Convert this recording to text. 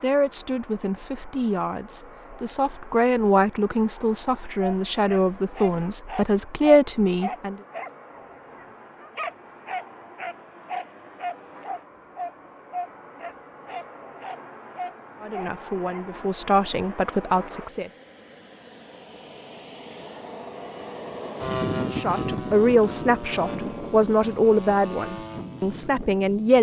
There it stood within 50 yards, the soft grey and white looking still softer in the shadow of the thorns, but as clear to me and hard enough for one before starting, but without success. Shot, a real snapshot, was not at all a bad one. Snapping and yelling.